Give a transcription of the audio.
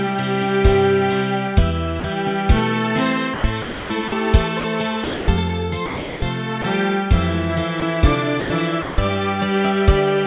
(no speech)